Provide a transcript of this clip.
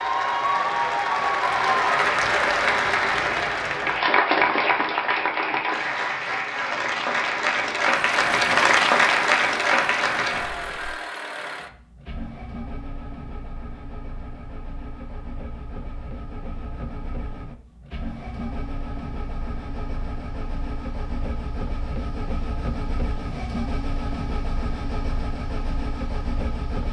(no speech)